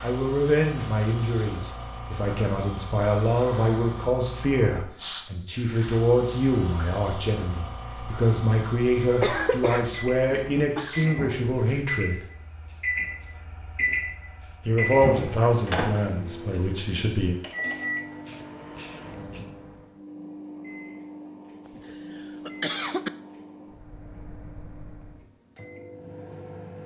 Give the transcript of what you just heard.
I will revenge my injuries. If I cannot inspire love, I will cause fear, and chiefly towards you, my archenemy, because my creator, do I swear inextinguishable hatred. He revolves 1,000 plans by which he should be.